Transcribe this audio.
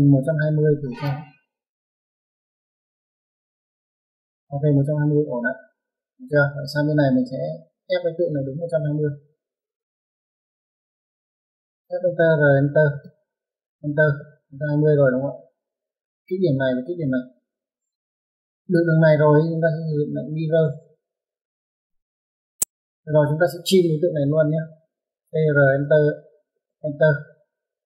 120 thử xem. Ok, 120 ổn đấy. Được chưa? Rồi sang bên này mình sẽ ép cái cự này đúng 120. Ép enter rồi enter. Enter 120 rồi đúng không ạ? Cái điểm này và cái điểm này. Được đường này rồi chúng ta sẽ sử dụng lệnh mirror. Rồi chúng ta sẽ trim đối tượng này luôn nhé. TR enter. Enter.